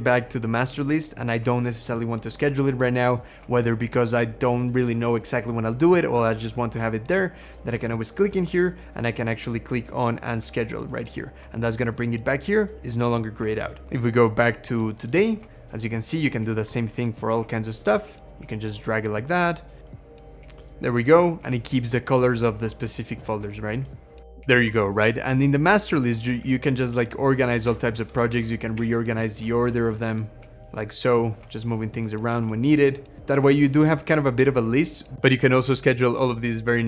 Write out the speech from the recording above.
back to the master list, and I don't necessarily want to schedule it right now, whether because I don't really know exactly when I'll do it, or I just want to have it there, that I can always click in here and I can actually click on and schedule right here, and that's gonna bring it back here. It's no longer grayed out. If we go back to today, as you can see, you can do the same thing for all kinds of stuff. You can just drag it like that. There we go, and it keeps the colors of the specific folders, right? There you go, right? And in the master list, you can just like organize all types of projects. You can reorganize the order of them, like so, just moving things around when needed. That way you do have kind of a bit of a list, but you can also schedule all of these very